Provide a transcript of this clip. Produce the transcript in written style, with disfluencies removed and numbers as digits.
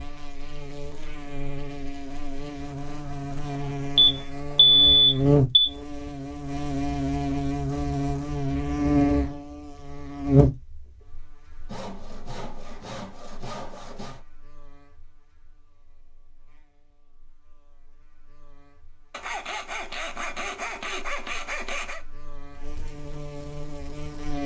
(no speech)